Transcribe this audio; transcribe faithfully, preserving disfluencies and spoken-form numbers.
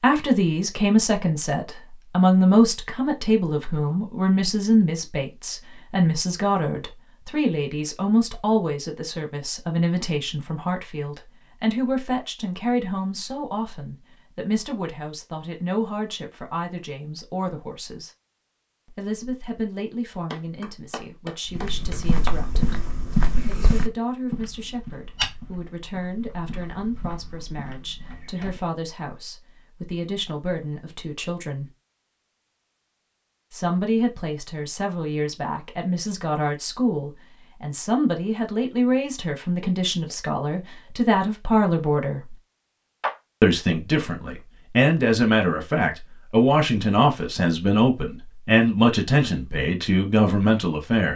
After these came a second set, among the most come at table of whom were Missus and Miss Bates, and Missus Goddard, three ladies almost always at the service of an invitation from Hartfield, and who were fetched and carried home so often that Mr. Woodhouse thought it no hardship for either James or the horses. Elizabeth had been lately forming an intimacy which she wished to see interrupted. It was with the daughter of Mister Shepherd, who had returned, after an unprosperous marriage, to her father's house, with the additional burden of two children. Somebody had placed her several years back at Missus Goddard's school, and somebody had lately raised her from the condition of scholar to that of parlour boarder. Others think differently, and as a matter of fact, a Washington office has been opened, and much attention paid to governmental affairs.